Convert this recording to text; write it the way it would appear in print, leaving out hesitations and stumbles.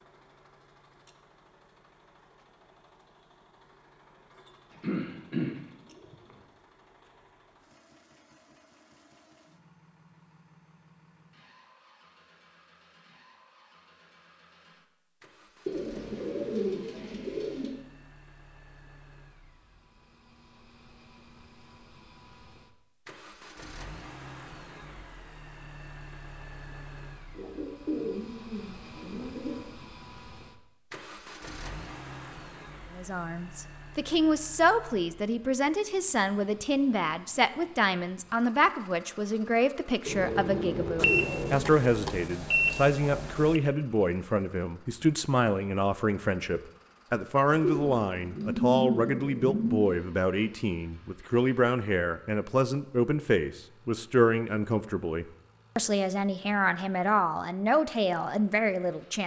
His arms. The king was so pleased that he presented his son with a tin badge set with diamonds, on the back of which was engraved the picture of a gigaboo. Castro hesitated, sizing up the curly-headed boy in front of him, who stood smiling and offering friendship. At the far end of the line, a tall, ruggedly built boy of about 18, with curly brown hair and a pleasant, open face, was stirring uncomfortably. Scarcely has any hair on him at all, and no tail, and very little chin.